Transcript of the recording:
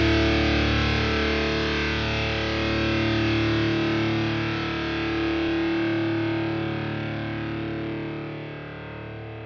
(no speech)